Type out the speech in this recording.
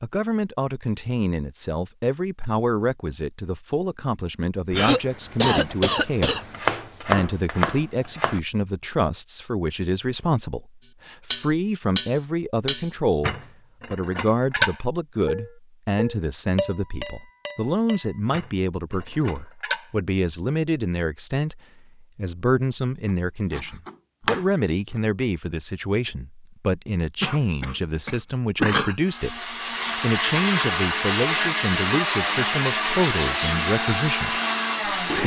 A government ought to contain in itself every power requisite to the full accomplishment of the objects committed to its care, and to the complete execution of the trusts for which it is responsible, free from every other control but a regard to the public good and to the sense of the people. The loans it might be able to procure would be as limited in their extent as burdensome in their condition. What remedy can there be for this situation but in a change of the system which has produced it, in a change of the fallacious and delusive system of quotas and requisition?